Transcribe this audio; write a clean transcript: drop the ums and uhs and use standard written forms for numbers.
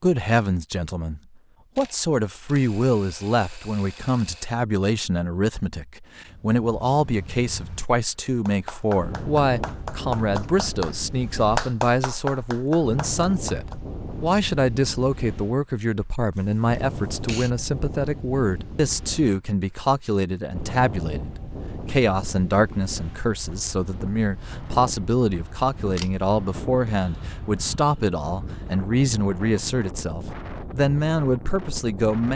Good heavens, gentlemen. What sort of free will is left when we come to tabulation and arithmetic, when it will all be a case of twice 2 make 4? Why, Comrade Bristow sneaks off and buys a sort of woolen sunset. Why should I dislocate the work of your department in my efforts to win a sympathetic word? This, too, can be calculated and tabulated. Chaos and darkness and curses, so that the mere possibility of calculating it all beforehand would stop it all, and reason would reassert itself. Then man would purposely go mad.